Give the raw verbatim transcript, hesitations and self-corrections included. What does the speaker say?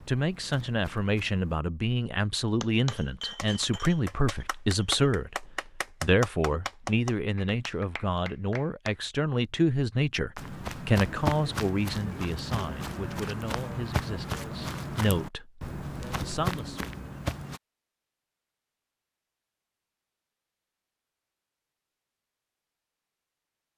To make such an affirmation about a being absolutely infinite and supremely perfect is absurd. Therefore, neither in the nature of God nor externally to his nature can a cause or reason be assigned which would annul his existence. Note: Sama Sutta.